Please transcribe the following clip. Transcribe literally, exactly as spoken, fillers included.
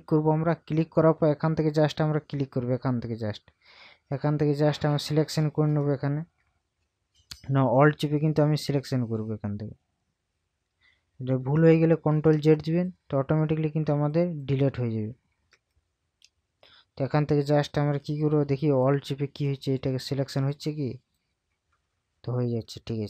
করব আমরা ক্লিক করার পর এখান থেকে জাস্ট আমরা ক্লিক করব এখান থেকে জাস্ট এখান থেকে জাস্ট আমরা সিলেকশন করে নেব এখানে না অল্ট চেপে কিন্তু আমি সিলেকশন করব এখান থেকে এটা ভুল হয়ে গেলে কন্ট্রোল জেড দিবেন তো অটোমেটিক্যালি কিন্তু আমাদের ডিলিট হয়ে যাবে তো এখান থেকে জাস্ট আমরা কি করব দেখি অল্ট চেপে কি হচ্ছে এটাকে সিলেকশন হচ্ছে কি তো হয়ে যাচ্ছে ঠিক আছে